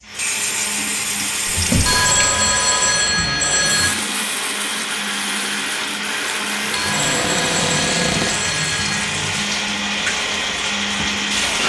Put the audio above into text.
(no speech)